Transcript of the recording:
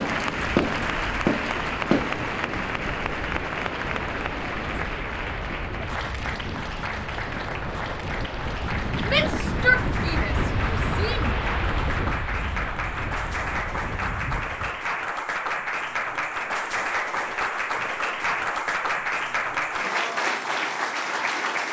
(no speech)